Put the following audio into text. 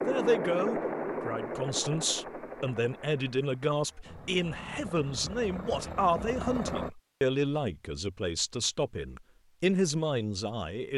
There they go, cried Constance, and then added in a gasp, in heaven's name, what are they hunting? Really like as a place to stop in. In his mind's eye,